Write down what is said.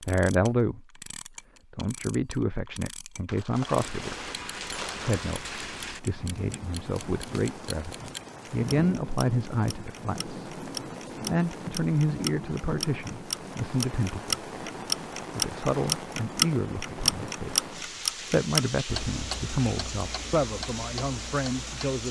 There, that'll do. Don't be too affectionate, in case I'm cross with you. Head note, disengaging himself with great gravity. He again applied his eye to the glass, and, turning his ear to the partition, listened attentively, with a subtle and eager look upon his face that might have echoed him to some old goblin. Clever for my young friend, Joseph